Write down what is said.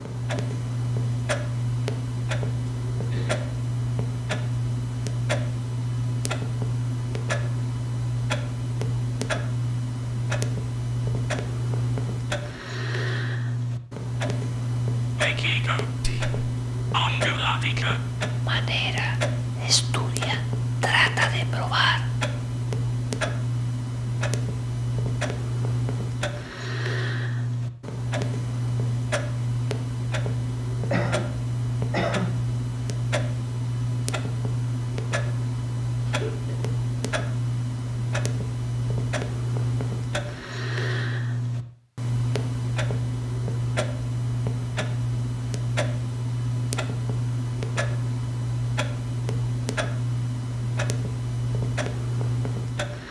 Manera, estudia, trata de probar.